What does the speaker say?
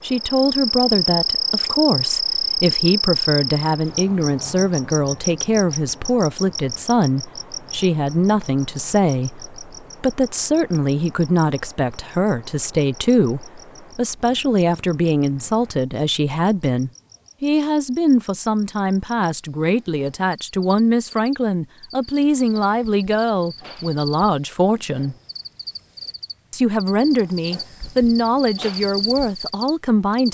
She told her brother that, of course, if he preferred to have an ignorant servant girl take care of his poor afflicted son, she had nothing to say, but that certainly he could not expect her to stay too, especially after being insulted as she had been. "He has been for some time past greatly attached to one Miss Franklin, a pleasing, lively girl, with a large fortune. You have rendered me, the knowledge of your worth all combined